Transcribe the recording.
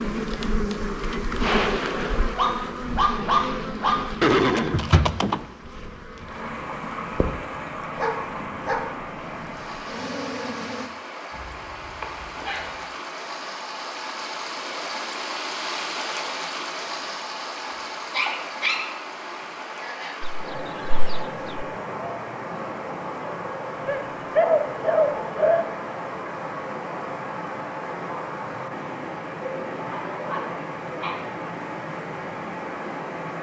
(no speech)